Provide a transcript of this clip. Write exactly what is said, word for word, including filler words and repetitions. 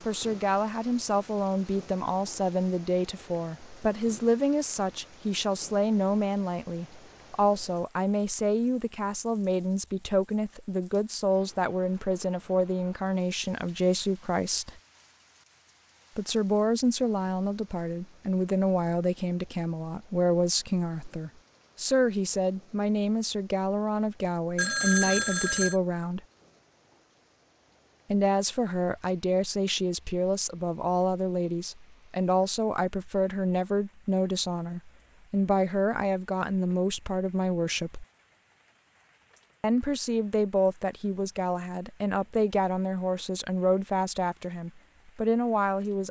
for Sir Galahad himself alone beat them all seven the day to fore. But his living is such he shall slay no man lightly. Also I may say you the Castle of Maidens betokeneth the good souls that were in prison afore the incarnation of Jesu Christ. But Sir Bors and Sir Lionel departed, and within a while they came to Camelot, where was King Arthur. Sir, he said, my name is Sir Galeron of Galway, and Knight of the Table Round. And as for her, I dare say she is peerless above all other ladies, and also I preferred her never no dishonour, and by her I have gotten the most part of my worship. Then perceived they both that he was Galahad, and up they gat on their horses and rode fast after him, but in a while he was